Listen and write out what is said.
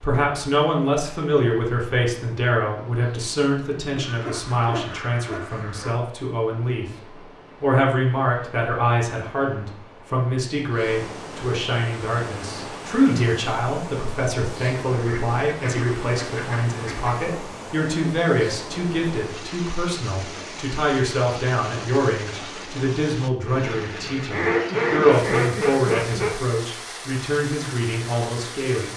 Perhaps no one less familiar with her face than Darrow would have discerned the tension of the smile she transferred from himself to Owen Leaf, or have remarked that her eyes had hardened from misty gray to a shining darkness. "True, dear child," the professor thankfully replied as he replaced the coins in his pocket. "You're too various, too gifted, too personal to tie yourself down at your age to the dismal drudgery of teaching." The girl, coming forward at his approach, returned his greeting almost gaily.